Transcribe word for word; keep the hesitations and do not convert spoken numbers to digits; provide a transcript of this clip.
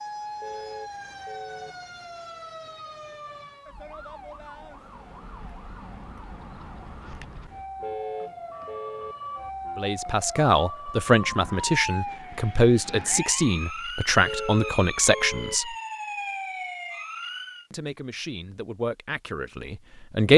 Sono d'ambulance. Blaise Pascal, the French mathematician, composed at sixteen a tract on the conic sections. To make a machine that would work accurately and gave